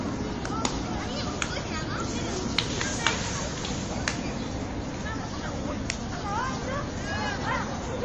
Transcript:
(no speech)